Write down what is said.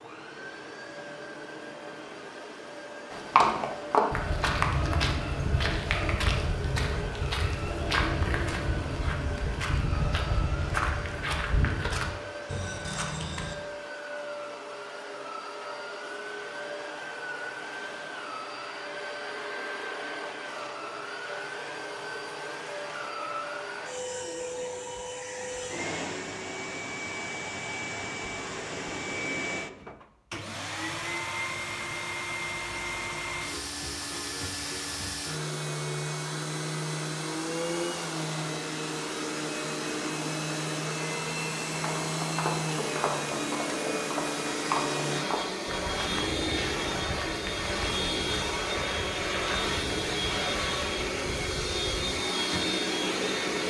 (no speech)